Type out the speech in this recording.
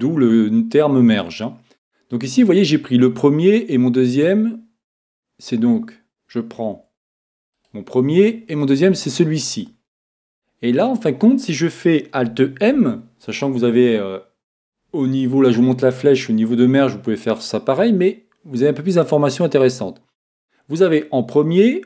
d'où le terme merge. Donc ici, vous voyez, j'ai pris le premier et mon deuxième. C'est donc, je prends mon premier et mon deuxième, c'est celui-ci. Et là, en fin de compte, si je fais Alt-M, sachant que vous avez au niveau, là je vous montre la flèche, au niveau de merge, vous pouvez faire ça pareil, mais vous avez un peu plus d'informations intéressantes. Vous avez en premier